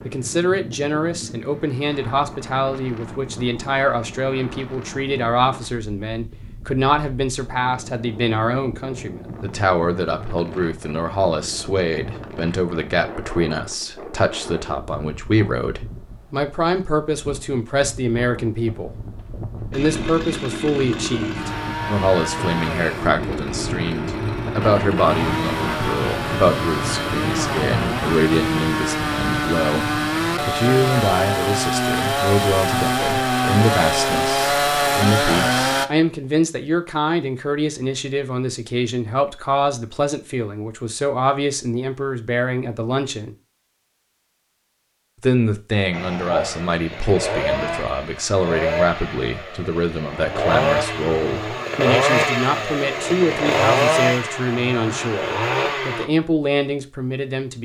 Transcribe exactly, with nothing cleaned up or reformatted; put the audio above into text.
The considerate, generous, and open-handed hospitality with which the entire Australian people treated our officers and men could not have been surpassed had they been our own countrymen. The tower that upheld Ruth and Norhallis swayed, bent over the gap between us, touched the top on which we rode. My prime purpose was to impress the American people, and this purpose was fully achieved. Norhallis' flaming hair crackled and streamed. About her body was nothing pearl, about Ruth's creamy skin, a radiant nimbus and glow. But you and I, little sister, will dwell together, in the vastness, in the peace. I am convinced that your kind and courteous initiative on this occasion helped cause the pleasant feeling which was so obvious in the Emperor's bearing at the luncheon. Within the thing under us, a mighty pulse began to throb, accelerating rapidly to the rhythm of that clamorous roll. The nations did not permit two or three thousand sailors to remain on shore, but the ample landings permitted them to be